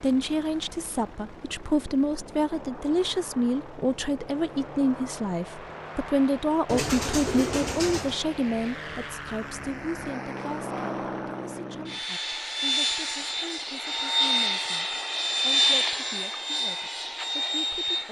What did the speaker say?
Then she arranged his supper, which proved the most varied and delicious meal Ocho had ever eaten in his life. But when the door opened to admit not only the Shaggy Man, but Scraps, the Woozy and the Glass Cat, the Woozy jumped up and looked at his strange visitors in amazement. "I'm glad to hear," he added, "that you put it